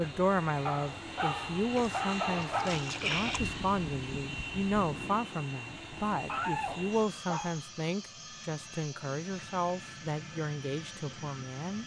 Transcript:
The door, my love, if you will sometimes think, not despondently, far from that, but if you will sometimes think, just to encourage yourself, that you're engaged to a poor man,